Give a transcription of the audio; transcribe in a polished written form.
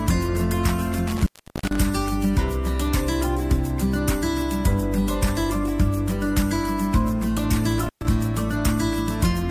(no speech)